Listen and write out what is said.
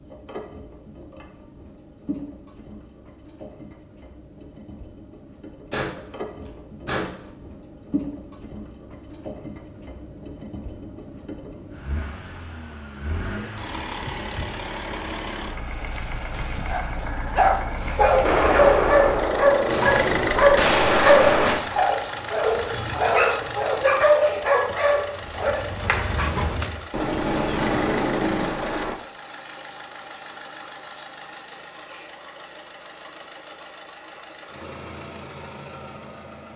(no speech)